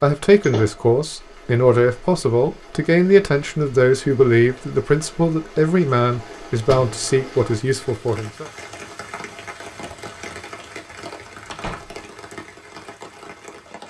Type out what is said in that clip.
I have taken this course in order, if possible, to gain the attention of those who believe that the principle that every man is bound to seek what is useful for himself.